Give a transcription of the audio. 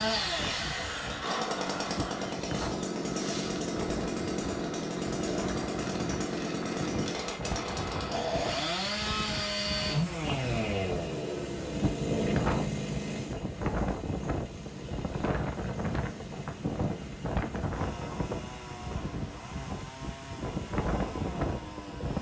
(no speech)